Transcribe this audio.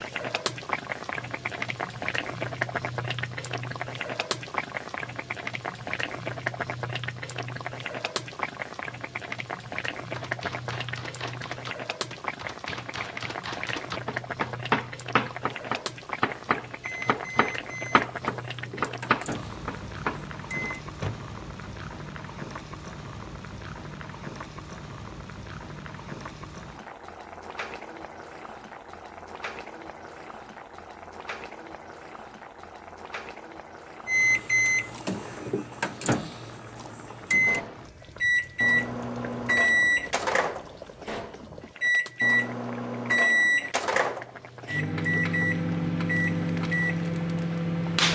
(no speech)